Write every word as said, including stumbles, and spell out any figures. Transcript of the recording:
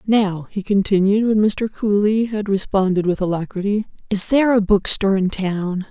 Now, he continued when Mister Cooley had responded with alacrity, is there a bookstore in town?